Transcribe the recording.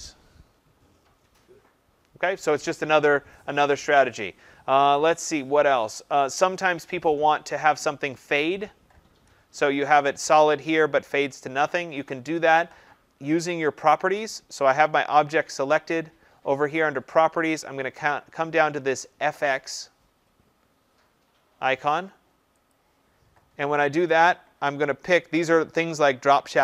Okay, so it's just another strategy. Let's see, what else? Sometimes people want to have something fade. So you have it solid here but fades to nothing. You can do that using your properties. So I have my object selected. Over here under properties, I'm going to come down to this FX icon. And when I do that, I'm going to pick, these are things like drop shadow.